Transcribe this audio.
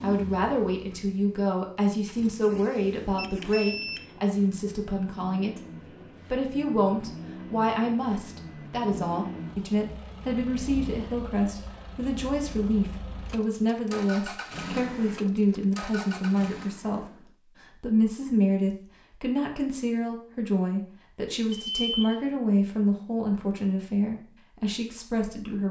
I would rather wait until you go, as you seem so worried about the break, as you insist upon calling it. But if you won't, why I must, that is all." Engagement had been received at Hilcrest with a joyous relief, but was nevertheless carefully subdued in the presence of Margaret herself. But Mrs. Merideth could not conceal her joy that she was to take Margaret away from the whole unfortunate affair, as she expressed it to her